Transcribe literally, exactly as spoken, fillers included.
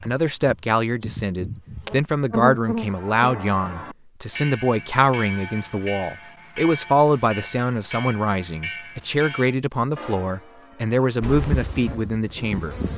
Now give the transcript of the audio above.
Another step Galliard descended. Then from the guardroom came a loud yawn, to send the boy cowering against the wall. It was followed by the sound of someone rising. A chair grated upon the floor, and there was a movement of feet within the chamber.